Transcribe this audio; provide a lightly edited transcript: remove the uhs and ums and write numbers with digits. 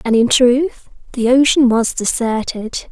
and in truth, the ocean was deserted.